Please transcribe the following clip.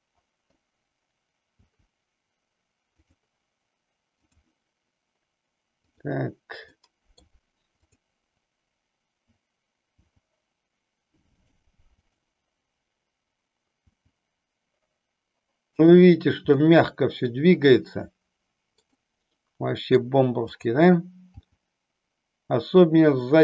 Так. Вы видите, что мягко все двигается. Вообще бомбовски, да? Особенно сзади.